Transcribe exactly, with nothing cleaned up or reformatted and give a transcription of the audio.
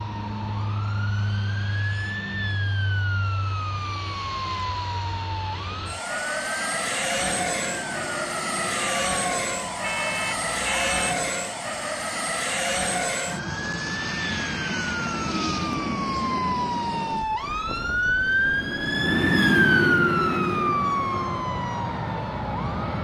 (no speech)